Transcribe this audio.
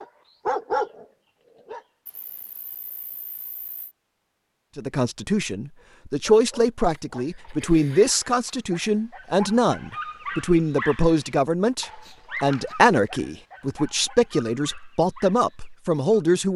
To the Constitution, the choice lay practically between this Constitution and none, between the proposed government and anarchy, with which speculators bought them up from holders who